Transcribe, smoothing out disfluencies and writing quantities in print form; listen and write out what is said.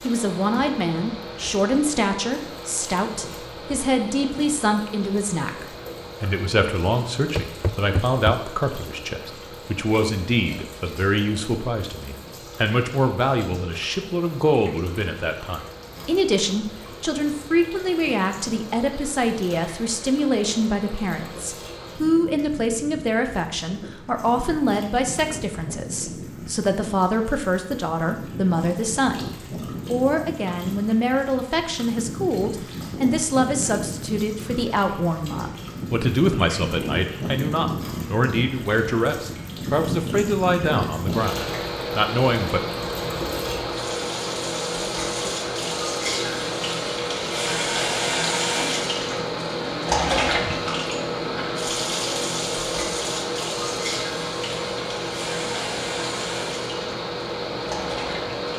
He was a one-eyed man, short in stature, stout, his head deeply sunk into his neck. And it was after long searching that I found out the carpenter's chest, which was indeed a very useful prize to me, and much more valuable than a shipload of gold would have been at that time. In addition, children frequently react to the Oedipus idea through stimulation by the parents, who, in the placing of their affection, are often led by sex differences, so that the father prefers the daughter, the mother the son. Or, again, when the marital affection has cooled, and this love is substituted for the outworn love. What to do with myself at night, I knew not, nor indeed where to rest, for I was afraid to lie down on the ground, not knowing but...